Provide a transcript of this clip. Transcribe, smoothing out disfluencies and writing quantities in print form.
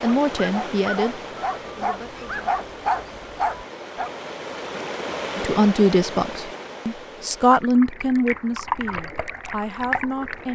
"And Morton," he added, to undo this box. "Scotland can witness speed. I have not